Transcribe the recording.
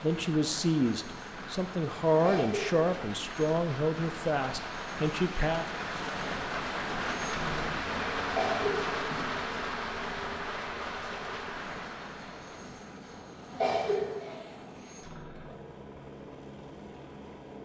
Then she was seized. Something hard and sharp and strong held her fast, and she